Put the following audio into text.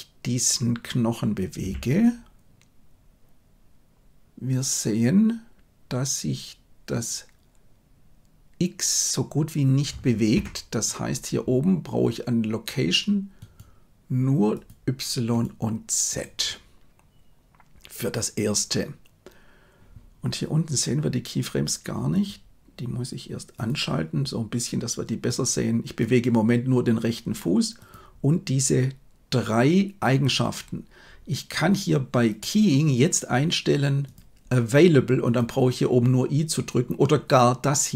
diesen Knochen bewege, wir sehen, dass sich das X so gut wie nicht bewegt. Das heißt, hier oben brauche ich an Location nur Y und Z für das erste. Und hier unten sehen wir die Keyframes gar nicht. Die muss ich erst anschalten, so ein bisschen, dass wir die besser sehen. Ich bewege im Moment nur den rechten Fuß und diese 3 Eigenschaften. Ich kann hier bei Keying jetzt einstellen Available und dann brauche ich hier oben nur I zu drücken oder gar das